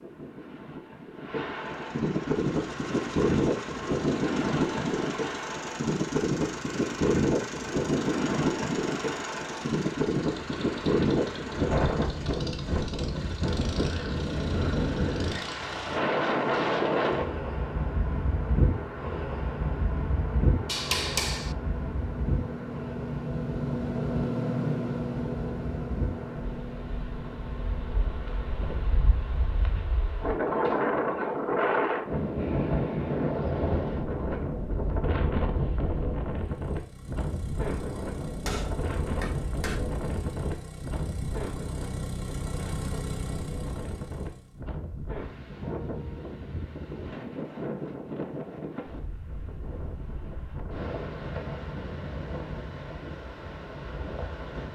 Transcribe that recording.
(no speech)